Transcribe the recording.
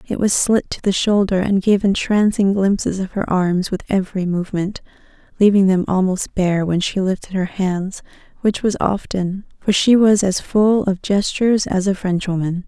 It was slit to the shoulder and gave entrancing glimpses of her arms with every movement, leaving them almost bare when she lifted her hands, which was often, for she was as full of gestures as a Frenchwoman.